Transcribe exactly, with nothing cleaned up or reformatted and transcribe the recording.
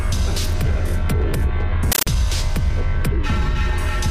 (no speech)